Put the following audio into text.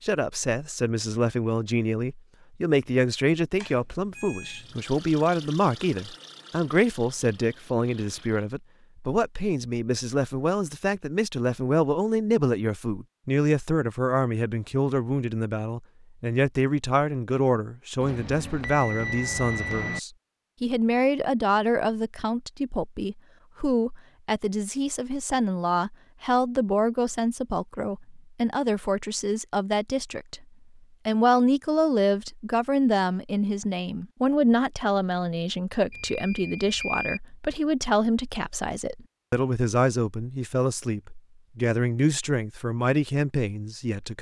"Shut up, Seth," said Mrs. Leffingwell genially. "You'll make the young stranger think you're plumb foolish, which won't be wide of the mark either." "I'm grateful," said Dick, falling into the spirit of it. "But what pains me, Mrs. Leffingwell, is the fact that Mr. Leffingwell will only nibble at your food." Nearly a third of her army had been killed or wounded in the battle, and yet they retired in good order, showing the desperate valor of these sons of hers. He had married a daughter of the Count di Poppi, who, at the decease of his son-in-law, held the Borgo San Sepolcro and other fortresses of that district, and while Niccolo lived, governed them in his name. One would not tell a Melanesian cook to empty the dishwater, but he would tell him to capsize it. Little with his eyes open, he fell asleep, gathering new strength for mighty campaigns yet to come.